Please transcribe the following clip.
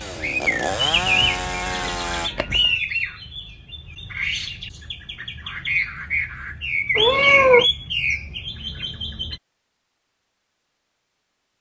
(no speech)